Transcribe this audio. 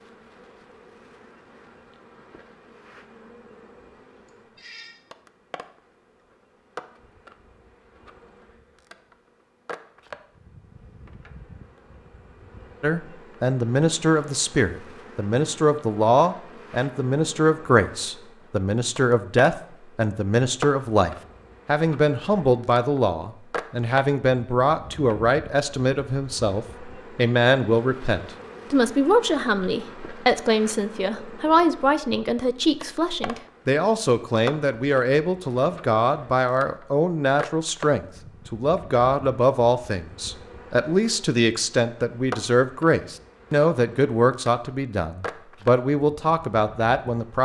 And the minister of the Spirit, the minister of the law, and the minister of grace, the minister of death, and the minister of life, having been humbled by the law, and having been brought to a right estimate of himself, a man will repent. It must be Roger Hamley, exclaimed Cynthia, her eyes brightening and her cheeks flushing. They also claim that we are able to love God by our own natural strength, to love God above all things, at least to the extent that we deserve grace. Know that good works ought to be done, but we will talk about that when the